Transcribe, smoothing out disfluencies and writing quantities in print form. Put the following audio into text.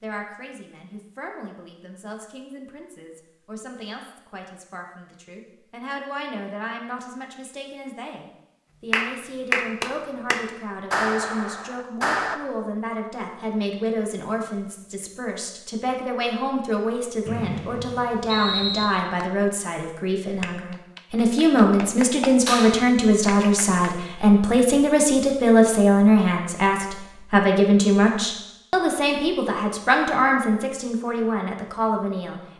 There are crazy men who firmly believe themselves kings and princes, or something else quite as far from the truth. And how do I know that I am not as much mistaken as they? The emaciated and broken-hearted crowd of those whom a stroke more cruel than that of death had made widows and orphans dispersed, to beg their way home through a wasted land, or to lie down and die by the roadside of grief and hunger. In a few moments, Mr. Dinsmore returned to his daughter's side, and placing the receipted bill of sale in her hands, asked, "Have I given too much?" "Still the same people that had sprung to arms in 1641 at the call of Anneal,